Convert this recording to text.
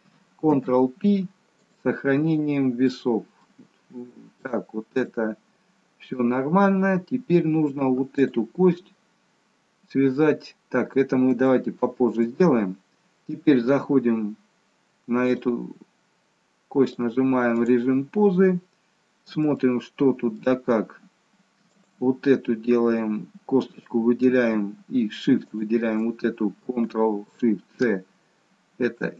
Ctrl-P с сохранением весов. Так, вот это все нормально. Теперь нужно вот эту кость связать. Так, это мы давайте попозже сделаем. Теперь заходим на эту кость, нажимаем режим позы. Смотрим, что тут да как. Вот эту делаем, косточку выделяем и Shift выделяем вот эту Ctrl-Shift-C. Это